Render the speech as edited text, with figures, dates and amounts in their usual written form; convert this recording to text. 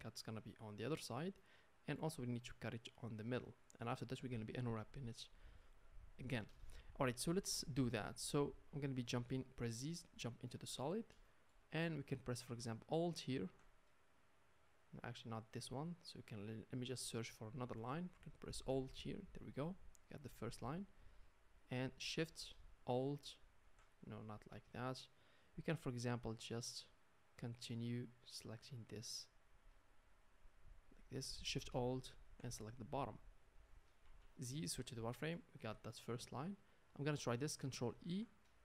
cut's gonna be on the other side, and also we need to cut it on the middle, and after that we're gonna be unwrapping it again. Alright, so let's do that. So I'm gonna be press Z, jump into the solid, and we can press, for example, Alt here. Actually not this one, so we can let me just search for another line. We can press Alt here, there we go, got the first line, and Shift, Alt, no, not like that. We can, for example, just continue selecting this like this, Shift Alt, and select the bottom. Z, switch to the wireframe, we got that first line. I'm gonna try this, Control E,